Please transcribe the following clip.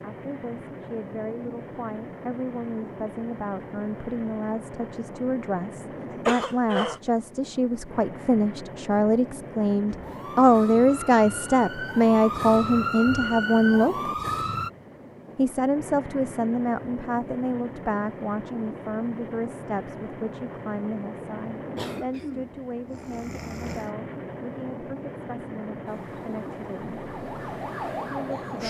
After this, she had very little quiet. Everyone was buzzing about her and putting the last touches to her dress. At last, just as she was quite finished, Charlotte exclaimed, "Oh, there is Guy's step. May I call him in to have one look?" He set himself to ascend the mountain path, and they looked back, watching the firm, vigorous steps with which he climbed the hillside, then stood to wave his hand to Annabelle, looking a perfect specimen of health and activity. He looked